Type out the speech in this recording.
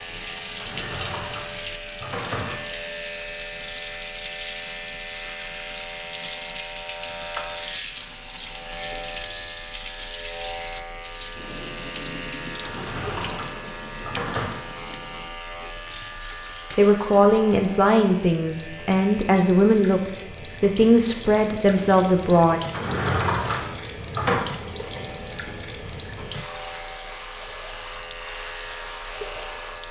They were crawling and flying things, and as the women looked, the things spread themselves abroad.